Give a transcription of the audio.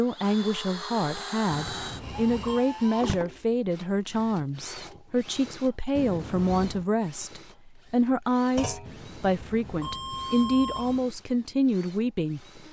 anguish of heart had, in a great measure, faded her charms. Her cheeks were pale from want of rest, and her eyes, by frequent, indeed almost continued weeping,